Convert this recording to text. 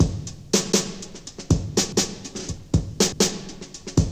(no speech)